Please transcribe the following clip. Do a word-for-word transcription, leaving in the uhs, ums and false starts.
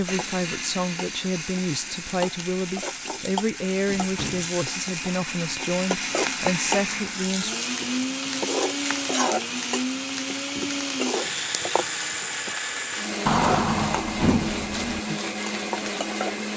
every favourite song that she had been used to play to Willoughby, every air in which their voices had been oftenest joined, and sat at the instrument